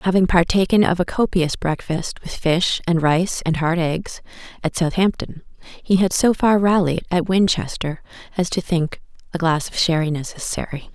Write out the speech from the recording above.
having partaken of a copious breakfast with fish and rice and hard eggs at Southampton, he had so far rallied at Winchester as to think a glass of sherry necessary.